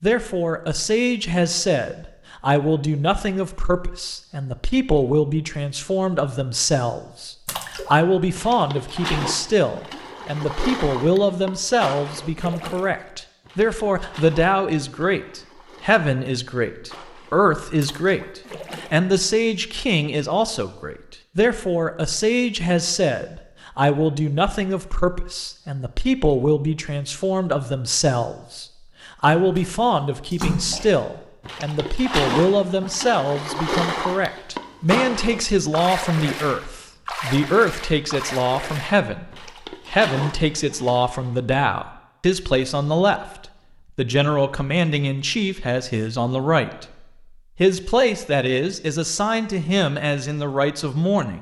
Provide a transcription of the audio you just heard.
Therefore a sage has said, I will do nothing of purpose, and the people will be transformed of themselves. I will be fond of keeping still, and the people will of themselves become correct. Therefore the Tao is great, heaven is great, earth is great, and the sage king is also great. Therefore a sage has said, I will do nothing of purpose, and the people will be transformed of themselves. I will be fond of keeping still, and the people will of themselves become correct. Man takes his law from the earth takes its law from heaven. Heaven takes its law from the Tao, his place on the left. The general commanding-in-chief has his on the right. His place, that is assigned to him as in the rites of mourning.